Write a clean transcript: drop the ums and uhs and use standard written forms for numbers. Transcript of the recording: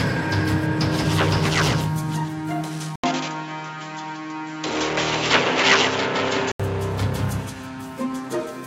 (no speech)